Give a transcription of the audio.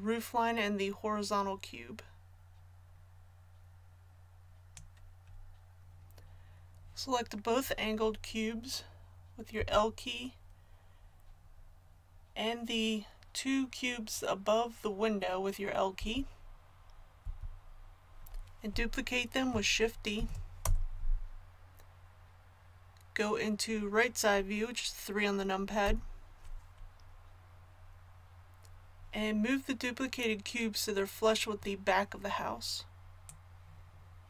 roofline and the horizontal cube. Select both angled cubes with your L key and the 2 cubes above the window with your L key, and duplicate them with Shift D. Go into right side view, which is 3 on the numpad, and move the duplicated cubes so they're flush with the back of the house.